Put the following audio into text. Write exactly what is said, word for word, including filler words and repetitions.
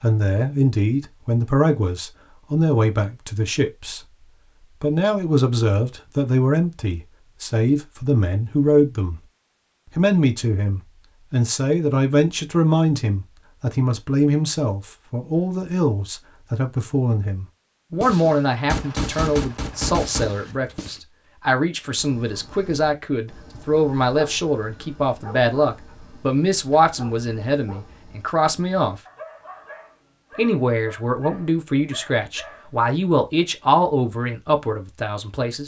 and there, indeed, went the piraguas on their way back to the ships. But now it was observed that they were empty, save for the men who rowed them. Commend me to him, and say that I venture to remind him that he must blame himself for all the ills that have befallen him. One morning I happened to turn over the salt cellar at breakfast. I reached for some of it as quick as I could to throw over my left shoulder and keep off the bad luck, but Miss Watson was in ahead of me and crossed me off. Anywheres where it won't do for you to scratch, why you will itch all over and upward of a thousand places.